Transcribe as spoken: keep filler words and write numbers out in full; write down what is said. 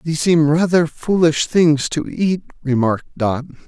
"These seem rather foolish things to eat," remarked Dot.